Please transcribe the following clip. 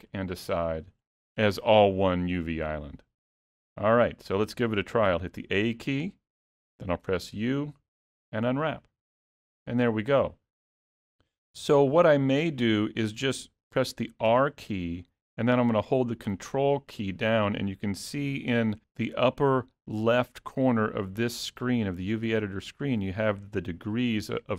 and aside as all one UV island. All right, so let's give it a try. I'll hit the A key, then I'll press U and unwrap. And there we go. So what I may do is just press the R key, and then I'm going to hold the Control key down, and you can see in the upper left corner of this screen, of the UV Editor screen, you have the degrees of